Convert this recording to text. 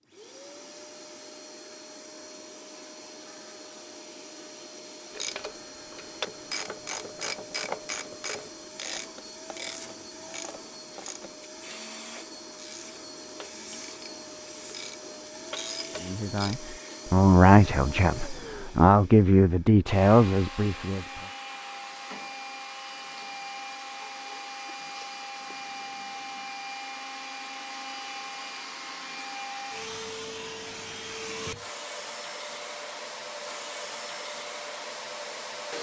Did I? Alright, old chap. I'll give you the details as briefly as possible.